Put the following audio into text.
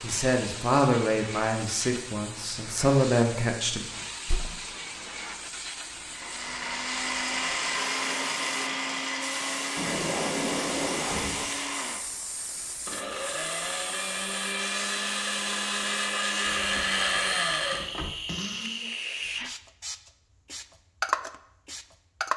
He said his father laid mine to sleep once, and some of them catched him.